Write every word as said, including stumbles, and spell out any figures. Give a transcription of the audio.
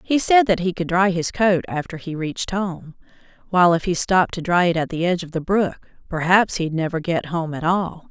He said that he could dry his coat after he reached home, while if he stopped to dry it at the edge of the brook, perhaps he'd never get home at all.